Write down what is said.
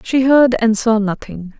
She heard and saw nothing.